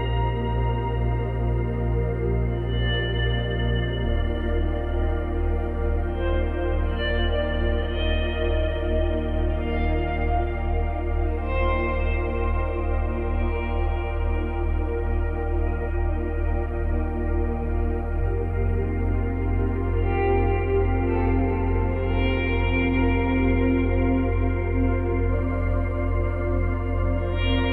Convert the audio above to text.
(no speech)